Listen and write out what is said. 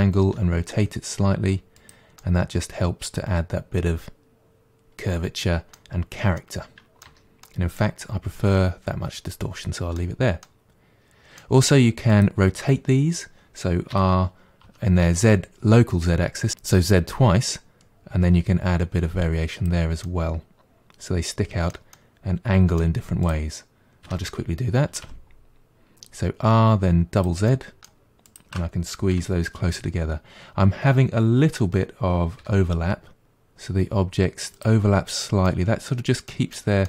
angle and rotate it slightly, and that just helps to add that bit of curvature and character. And in fact, I prefer that much distortion, so I'll leave it there. Also, you can rotate these, so R and their Z, local Z axis, so Z twice, and then you can add a bit of variation there as well. So they stick out and angle in different ways. I'll just quickly do that. So R, then double Z, and I can squeeze those closer together. I'm having a little bit of overlap, so the objects overlap slightly. That sort of just keeps their